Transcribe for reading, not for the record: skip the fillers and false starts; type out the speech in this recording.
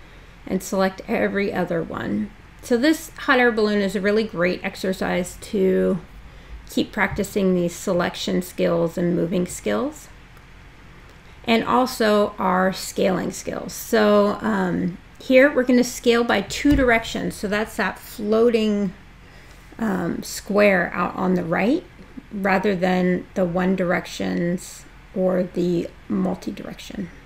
and select every other one. So this hot air balloon is a really great exercise to keep practicing these selection skills and moving skills, and also our scaling skills. So here we're going to scale by 2 directions. So that's that floating square out on the right, rather than the one directions or the multi-direction.